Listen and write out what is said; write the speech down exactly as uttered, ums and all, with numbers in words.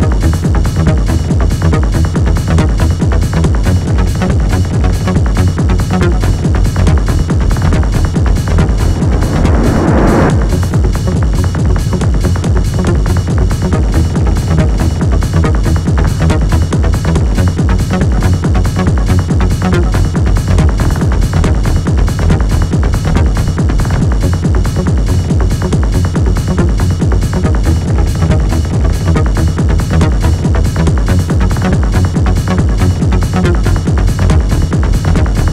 (no speech)